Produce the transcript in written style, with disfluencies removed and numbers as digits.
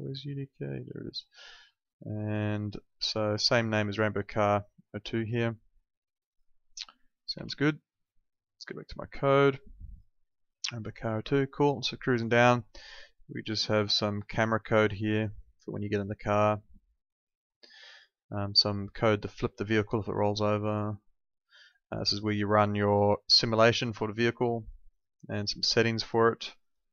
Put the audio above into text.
Where's UDK? There it is. And so same name as Rainbow Car 02 here. Sounds good. Let's go back to my code. Rainbow Car 02, cool. So cruising down, we just have some camera code here for when you get in the car. Some code to flip the vehicle if it rolls over. This is where you run your simulation for the vehicle and some settings for it.